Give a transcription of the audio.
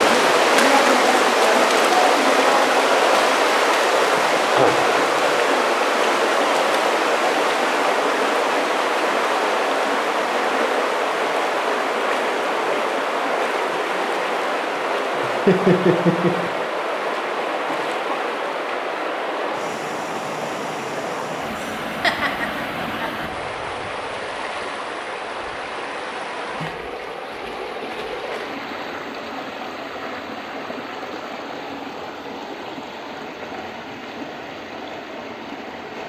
(no speech)